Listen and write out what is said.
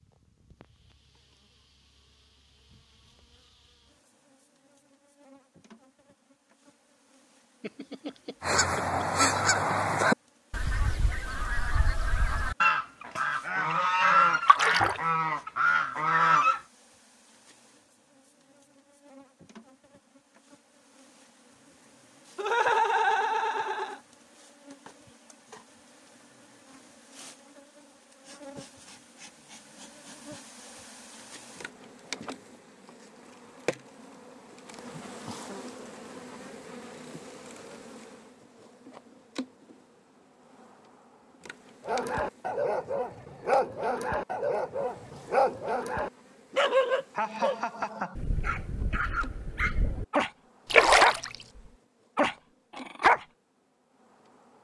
(no speech)